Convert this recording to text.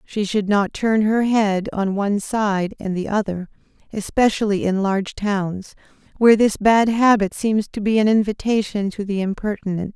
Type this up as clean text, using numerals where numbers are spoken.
She should not turn her head on one side and the other, especially in large towns, where this bad habit seems to be an invitation to the impertinent.